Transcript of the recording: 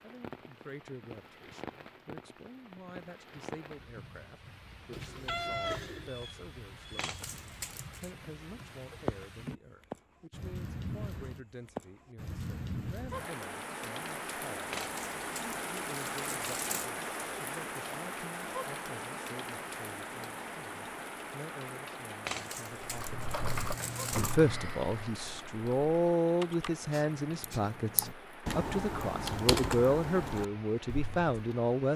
Greater gravitation would explain why that disabled aircraft, which Smith saw fell so very slowly, has much more air than the Earth, which means far greater density near the surface. Rather than First of all, he strolled with his hands in his pockets up to the crossing where the girl and her broom were to be found in all weather.